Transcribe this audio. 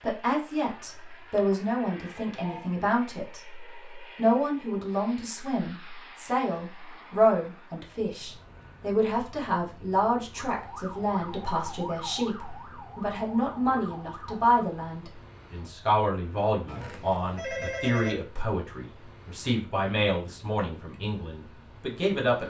But as yet there was no one to think anything about it, no one who would long to swim, sail, row, and fish. They would have to have large tracts of land to pasture their sheep, but had not money enough to buy the land. In scholarly volume on The Theory of Poetry, received by mail this morning from England, but gave it up at